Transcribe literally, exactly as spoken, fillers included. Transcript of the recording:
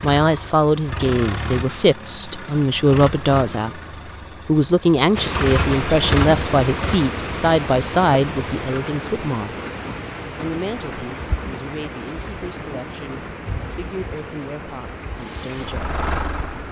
My eyes followed his gaze. They were fixed on Monsieur Robert Darzac, who was looking anxiously at the impression left by his feet, side by side with the elegant footmarks. On the mantelpiece was arrayed the innkeeper's collection of figured earthenware pots and stone jugs.